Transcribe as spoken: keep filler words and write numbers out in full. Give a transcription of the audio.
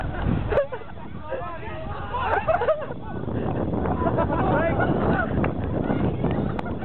(no speech)